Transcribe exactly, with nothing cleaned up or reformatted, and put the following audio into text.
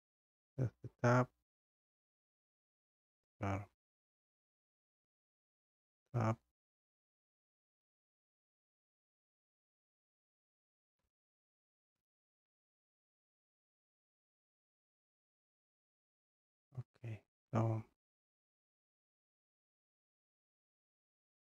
Este, tap. Claro. Tap. Okey, so